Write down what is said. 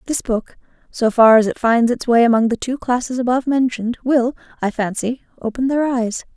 This book, so far as it finds its way among the 2 classes above mentioned, will, I fancy, open their eyes.